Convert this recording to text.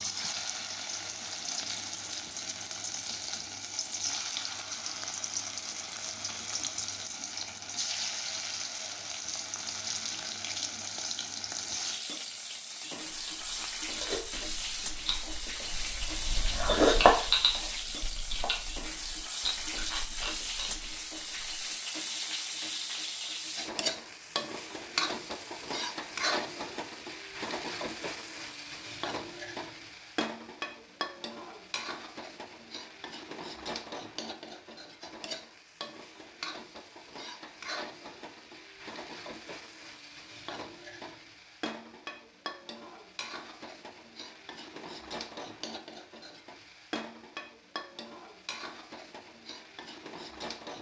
(no speech)